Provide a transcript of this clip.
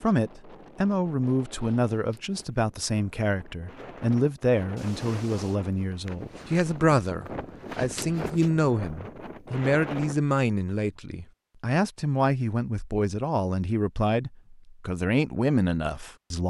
From it, Emo removed to another of just about the same character, and lived there until he was 11 years old. He has a brother. I think you know him. He married Lisa Meinen lately. I asked him why he went with boys at all, and he replied, "'Cause there ain't women enough."